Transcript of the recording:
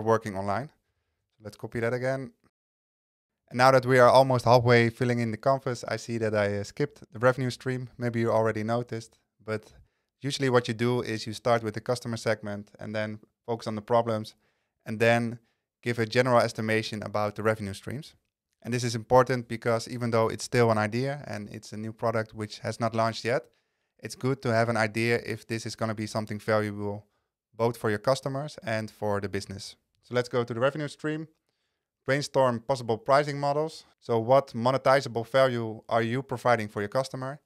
working online. So let's copy that again. And now that we are almost halfway filling in the canvas, I see that I skipped the revenue stream. Maybe you already noticed, but usually what you do is you start with the customer segment and then focus on the problems and then give a general estimation about the revenue streams. And this is important because even though it's still an idea and it's a new product which has not launched yet, it's good to have an idea if this is going to be something valuable both for your customers and for the business. So let's go to the revenue stream. Brainstorm possible pricing models. So what monetizable value are you providing for your customer?